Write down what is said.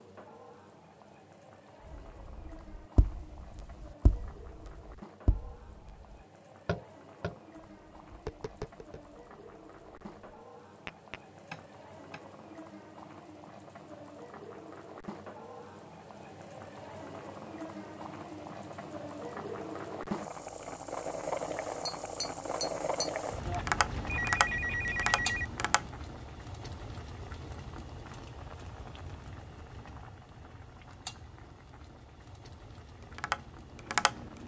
(no speech)